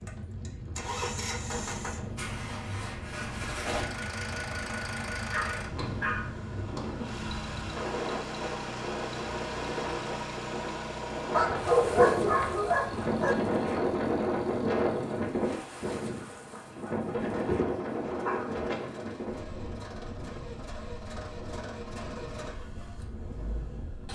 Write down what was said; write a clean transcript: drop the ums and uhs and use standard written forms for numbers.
(no speech)